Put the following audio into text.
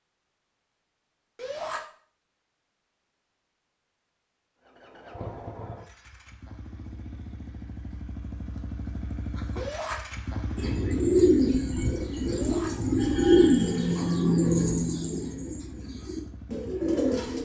(no speech)